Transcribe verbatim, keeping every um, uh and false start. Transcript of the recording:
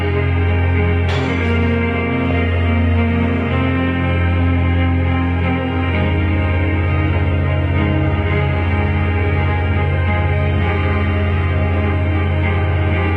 (no speech)